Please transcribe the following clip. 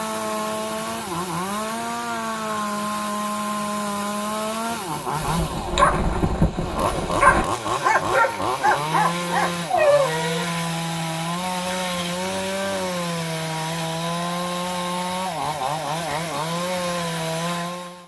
(no speech)